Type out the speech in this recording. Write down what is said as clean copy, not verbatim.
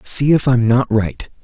See if I'm not right.